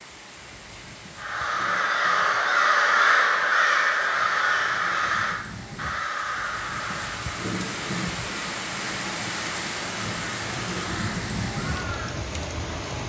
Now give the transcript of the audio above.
(no speech)